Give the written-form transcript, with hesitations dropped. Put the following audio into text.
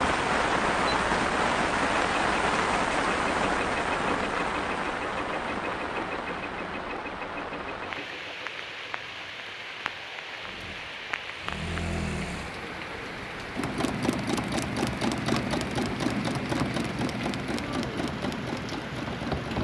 (no speech)